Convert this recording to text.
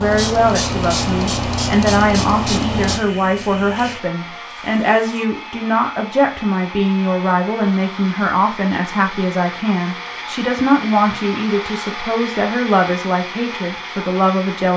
very well that she loves me, and that I am often either her wife or her husband, and as you do not object to my being your rival and making her often as happy as I can, she does not want you either to suppose that her love is like hatred for the love of a jealous